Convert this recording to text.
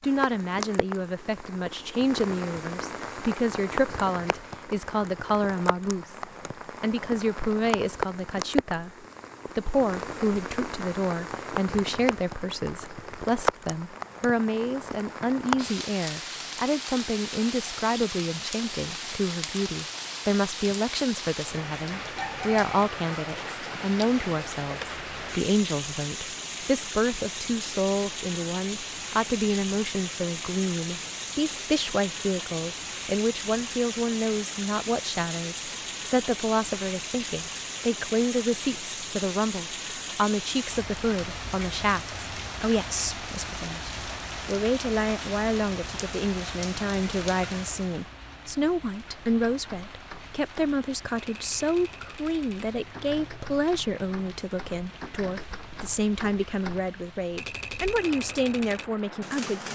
Do not imagine that you have effected much change in the universe because your trip column is called the cholera morbus, and because your purée is called the cachuca. The poor, who had trooped to the door, and who shared their purses, blessed them. Her amazed and uneasy air added something indescribably enchanting to her beauty. There must be elections for this in heaven. We are all candidates, unknown to ourselves. The angels vote. This birth of two souls into one ought to be an emotion for the gloom. These fishwife vehicles, in which one feels one knows not what shadows, set the philosopher to thinking. They cling to the seats, to the rumble, on the cheeks of the hood, on the shafts. "Oh yes," whispered Ernest. "We'll wait a while longer to give the Englishmen time to arrive on the scene." Snow White and Rose Red kept their mother's cottage so clean that it gave pleasure only to look in. Dwarf, at the same time becoming red with rage. "And what are you standing there for, making ugly